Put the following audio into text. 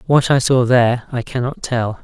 What I saw there, I cannot tell.